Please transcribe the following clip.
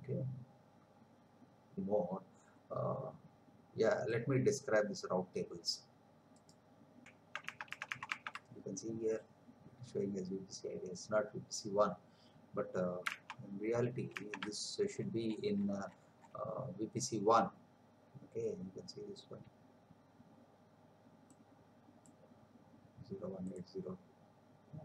Okay, more. Yeah, let me describe this route tables. You can see here showing as VPC ID. It's not VPC1, but in reality this should be in VPC1. Okay, you can see this one 0180.